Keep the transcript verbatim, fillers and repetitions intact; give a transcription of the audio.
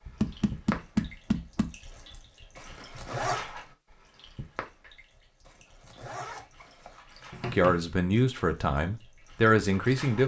Junkyard has been used for a time, there is increasing difficulty